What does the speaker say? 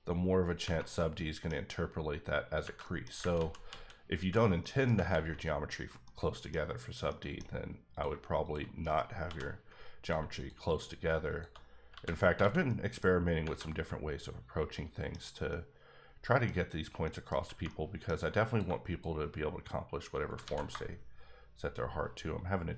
the more of a chance sub-D is going to interpolate that as a crease. So if you don't intend to have your geometry close together for sub-D, then I would probably not have your geometry close together. In fact, I've been experimenting with some different ways of approaching things to try to get these points across to people, because I definitely want people to be able to accomplish whatever forms they set their heart to. I'm having a